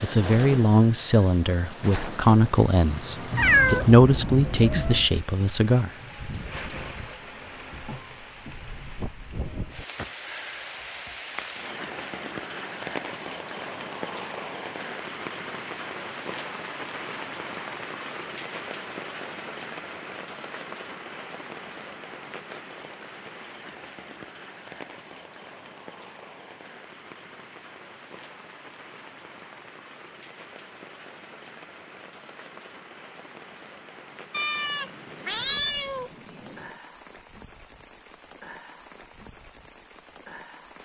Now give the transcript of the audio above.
It's a very long cylinder with conical ends. It noticeably takes the shape of a cigar.